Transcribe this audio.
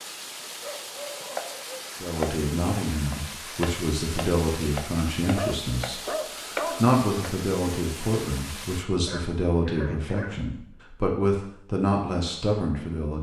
Fidelity of Nottingham, which was the fidelity of conscientiousness, not with the fidelity of Portland, which was the fidelity of perfection, but with the not less stubborn fidelity